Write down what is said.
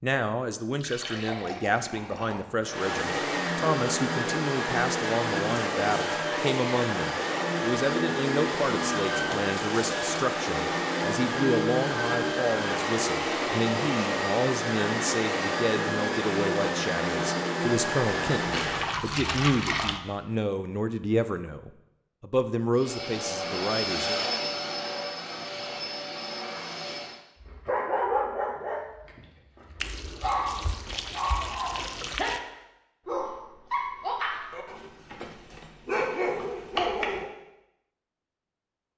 Now, as the Winchester men lay gasping behind the fresh regiment, Thomas, who continually passed along the line of battle, came among them. It was evidently no part of Slade's plan to risk destruction, as he blew a long high call in his whistle, and then he and all his men, save the dead, melted away like shadows. It was Colonel Kenton, but Dick knew that he did not know, nor did he ever know. Above them rose the faces of the riders.